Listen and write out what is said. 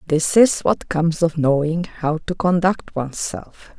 This is what comes of knowing how to conduct oneself.